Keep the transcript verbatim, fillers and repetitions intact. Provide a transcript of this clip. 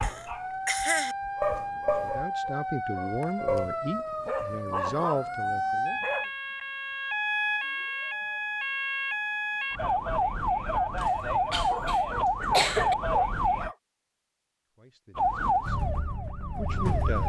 Without stopping to warm or eat, I'm going to resolve to let the next. Twice the distance, which Luke does.